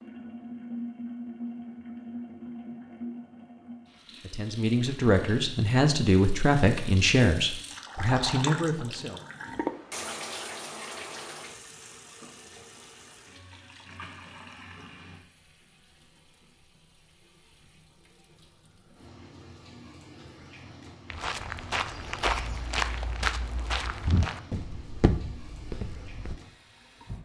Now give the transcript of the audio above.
Attends meetings of directors and has to do with traffic in shares. Perhaps he never himself.